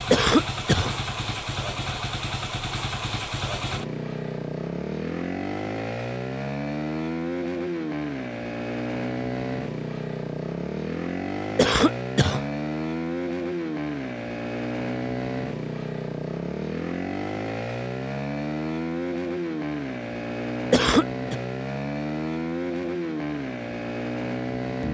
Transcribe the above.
(no speech)